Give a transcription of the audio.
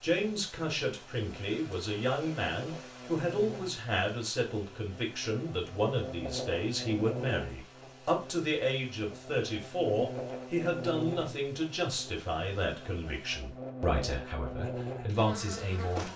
James Cushat Prinkly was a young man who had always had a settled conviction that one of these days he would marry. Up to the age of 34, he had done nothing to justify that conviction. Writer, however, advances a more